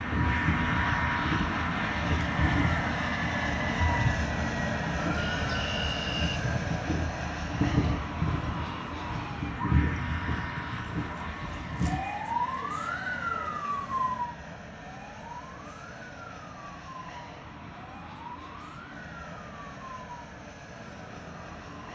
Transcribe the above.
(no speech)